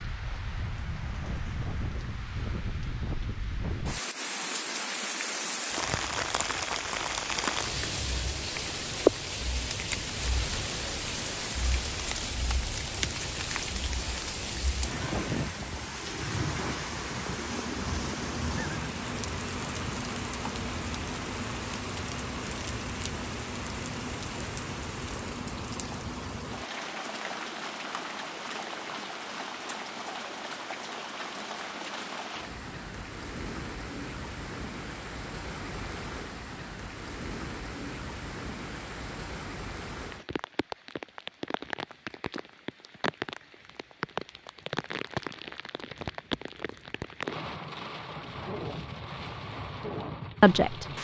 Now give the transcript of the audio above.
Subject